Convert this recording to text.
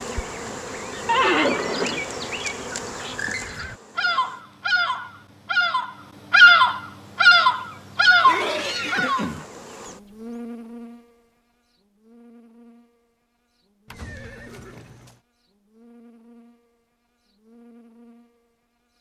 (no speech)